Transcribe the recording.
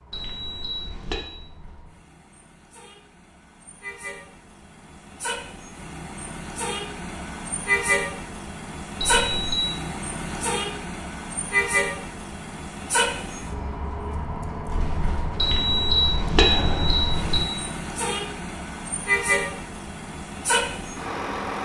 (no speech)